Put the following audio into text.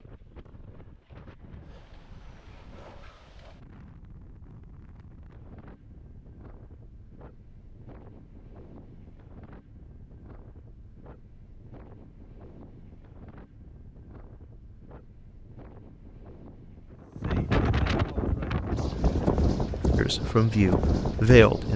From view, veiled